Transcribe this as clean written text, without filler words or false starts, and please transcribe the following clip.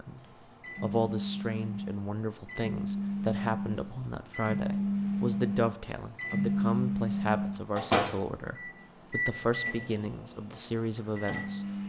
of all the strange and wonderful things that happened upon that Friday was the dovetailing of the commonplace habits of our social order with the first beginnings of the series of events